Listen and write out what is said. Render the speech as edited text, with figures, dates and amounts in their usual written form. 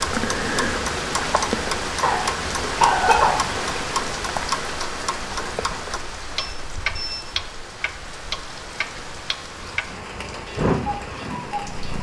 (no speech)